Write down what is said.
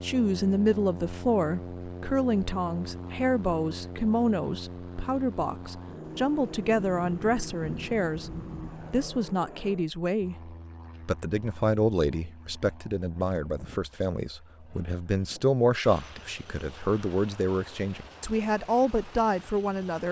shoes in the middle of the floor, curling tongs, hair bows, kimonos, powder box, jumbled together on dresser and chairs. This was not Katie's way. But the dignified old lady, respected and admired by the first families, would have been still more shocked if she could have heard the words they were exchanging. We had all but died for one another